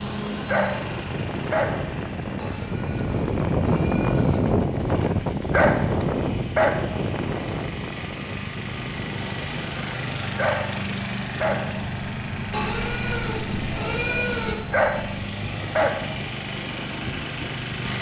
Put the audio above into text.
(no speech)